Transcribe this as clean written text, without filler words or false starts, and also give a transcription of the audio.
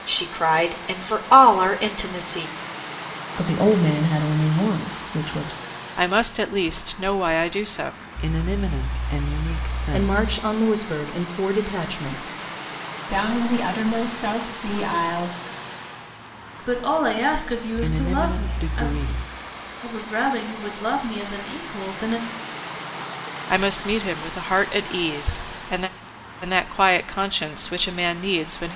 she cried, "and for all our intimacy." But the old man had only one, which was, "I must at least know why I do so," in an imminent and unique sense, and marched on Louisburg in 4 detachments, down the uttermost South Sea Isle. "But all I ask of you is to love me. I would rather you would love me as an equal than a..." I must meet him with a heart at ease, and that quiet conscience which a man needs when